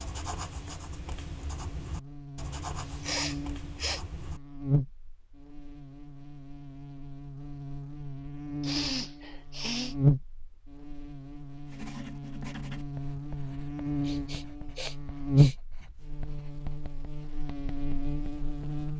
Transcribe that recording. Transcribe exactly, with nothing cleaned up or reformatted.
(no speech)